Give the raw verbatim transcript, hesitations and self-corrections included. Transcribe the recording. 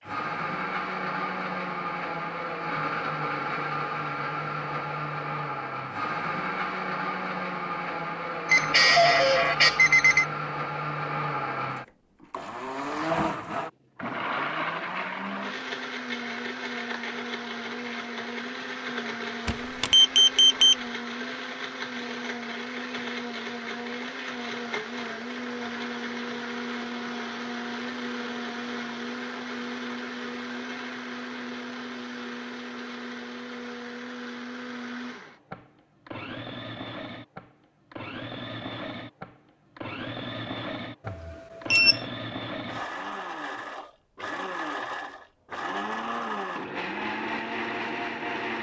(no speech)